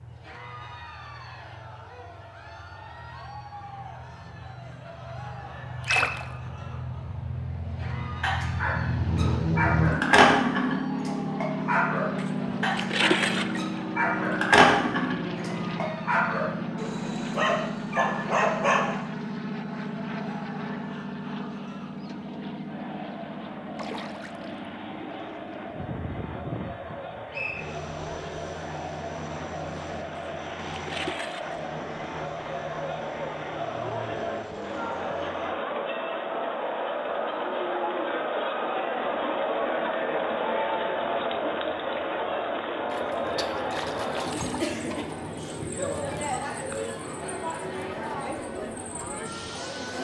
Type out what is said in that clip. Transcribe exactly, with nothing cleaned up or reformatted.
(no speech)